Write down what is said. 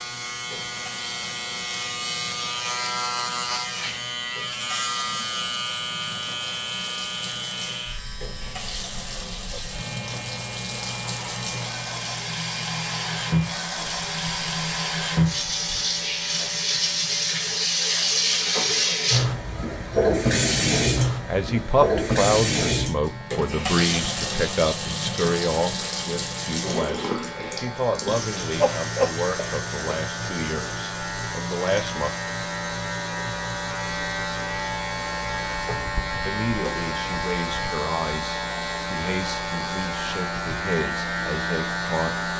As he puffed clouds of smoke for the breeze to pick up and scurry off swift due west, he thought lovingly of the work of the last 2 years, of the last month. Immediately she raised her eyes. He hastily shifted his as if caught